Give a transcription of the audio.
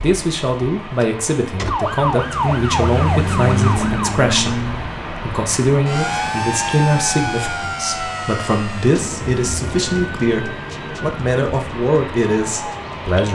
This we shall do by exhibiting the conduct in which alone it finds its expression, and considering it in its inner significance. But from this it is sufficiently clear what manner of work it is: pleasure.